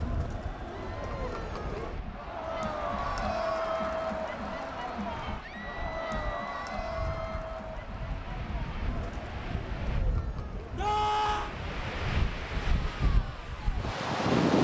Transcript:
(no speech)